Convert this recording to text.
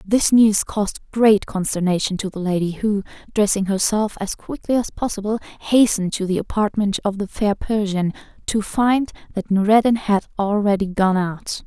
This news caused great consternation to the lady, who, dressing herself as quickly as possible, hastened to the apartment of the fair Persian, to find that Noureddin had already gone out.